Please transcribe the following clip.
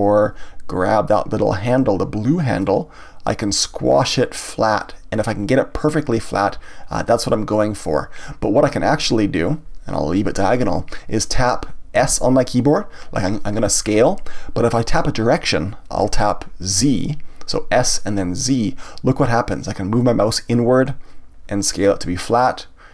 or grab that little handle, the blue handle, I can squash it flat. And if I can get it perfectly flat, that's what I'm going for. But what I can actually do, and I'll leave it diagonal, is tap S on my keyboard, like I'm going to scale. But if I tap a direction, I'll tap Z, so S and then Z. Look what happens. I can move my mouse inward and scale it to be flat,